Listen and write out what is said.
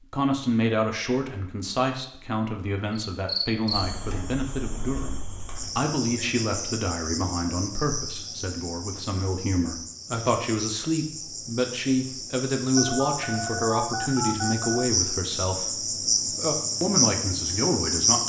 Coniston made out a short and concise account of the events of that fatal night for the benefit of Durham. "I believe she left the diary behind on purpose," said Gore, with some ill humor. "I thought she was asleep, but she evidently was watching for her opportunity to make away with herself." "A woman like Mrs. Gilroy does not